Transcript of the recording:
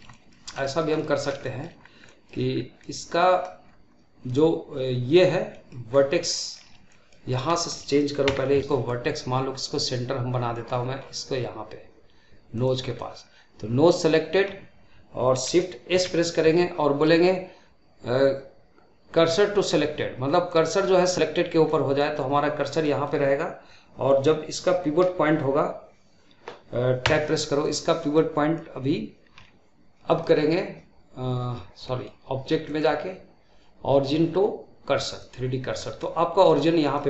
ऐसा भी हम कर सकते हैं कि इसका जो ये है वर्टेक्स यहाँ से चेंज करो, पहले इसको वर्टेक्स मान लो, इसको सेंटर हम बना देता हूँ मैं इसको यहाँ पे नोज के पास। तो नोज सेलेक्टेड और शिफ्ट एस प्रेस करेंगे और बोलेंगे कर्सर टू सेलेक्टेड, मतलब कर्सर जो है सेलेक्टेड के ऊपर हो जाए, तो हमारा कर्सर यहाँ पे रहेगा। और जब इसका पिवट पॉइंट होगा, टैब प्रेस करो, इसका पिवट पॉइंट अभी अब करेंगे ऑब्जेक्ट में जाके origin to cursor, 3D cursor, तो आपका ओरिजिन यहाँ पे